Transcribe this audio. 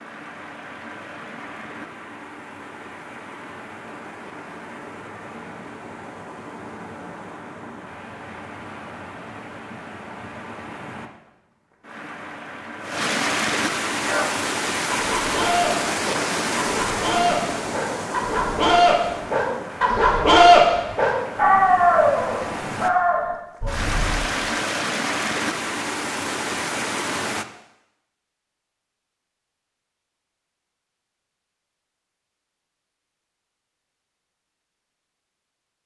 (no speech)